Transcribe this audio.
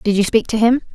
Did you speak to him?